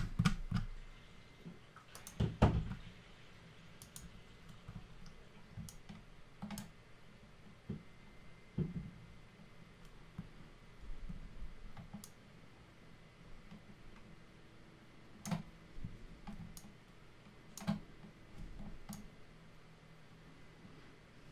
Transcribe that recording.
(no speech)